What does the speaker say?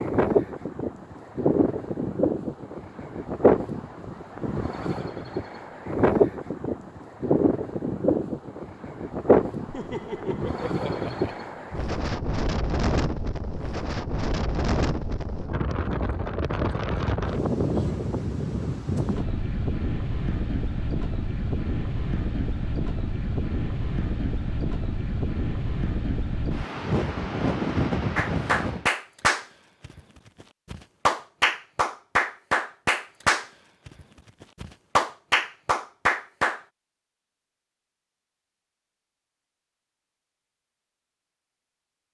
(no speech)